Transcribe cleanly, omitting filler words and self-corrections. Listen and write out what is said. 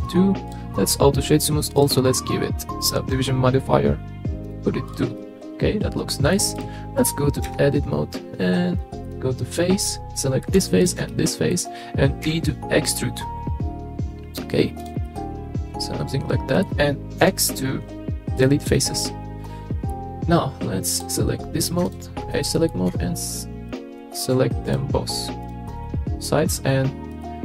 2. Let's auto shade smooth. Also, let's give it subdivision modifier. Put it 2. Okay, that looks nice. Let's go to edit mode and go to face. Select this face and T to extrude. Okay, something like that, and X to delete faces. Now let's select this mode, select mode, and select them both sides and